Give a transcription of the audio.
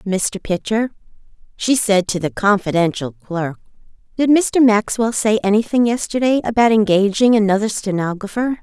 Mr. Pitcher," she said to the confidential clerk. "Did Mr. Maxwell say anything yesterday about engaging another stenographer?"